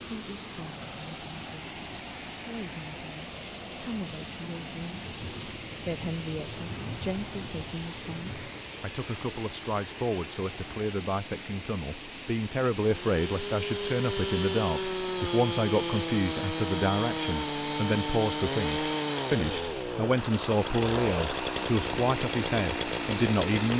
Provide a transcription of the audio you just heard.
Who is God? Come away to your room, said Henrietta, gently taking his hand. I took a couple of strides forward so as to clear the bisecting tunnel, being terribly afraid lest I should turn up it in the dark, if once I got confused as to the direction, and then paused to think. Finished, I went and saw poor Leo, who was quite off his head, and did not even